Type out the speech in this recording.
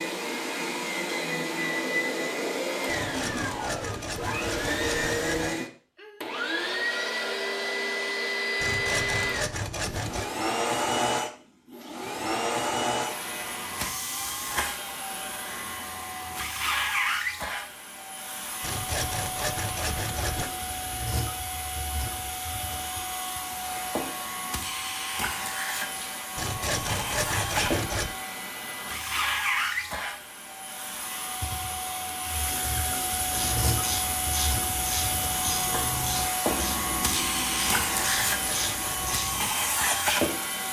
(no speech)